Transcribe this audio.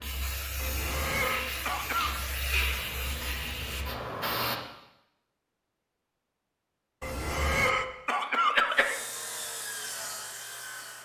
(no speech)